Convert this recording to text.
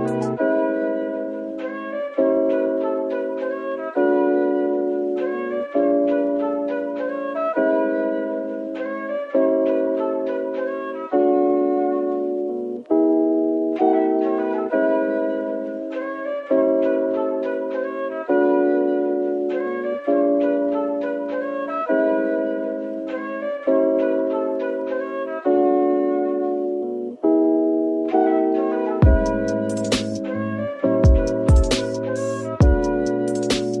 (no speech)